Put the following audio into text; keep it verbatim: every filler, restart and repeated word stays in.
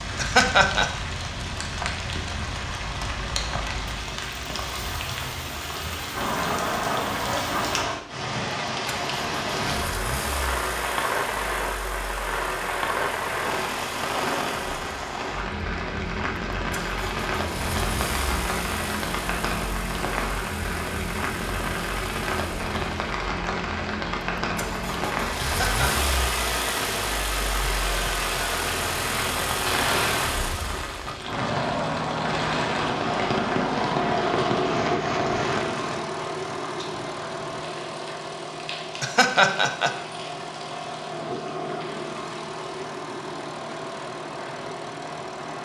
(no speech)